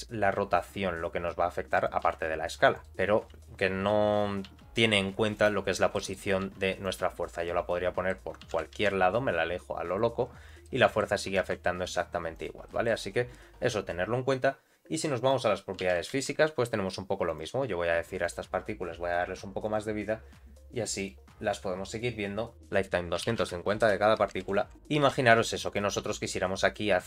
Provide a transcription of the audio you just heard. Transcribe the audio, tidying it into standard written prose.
la rotación lo que nos va a afectar aparte de la escala, pero que no tiene en cuenta lo que es la posición de nuestra fuerza. Yo la podría poner por cualquier lado, me la alejo a lo loco y la fuerza sigue afectando exactamente igual, ¿vale? Así que eso, tenerlo en cuenta. Y si nos vamos a las propiedades físicas, pues tenemos un poco lo mismo. Yo voy a decir a estas partículas, voy a darles un poco más de vida y así las podemos seguir viendo. Lifetime 250 de cada partícula. Imaginaros eso, que nosotros quisiéramos aquí hacer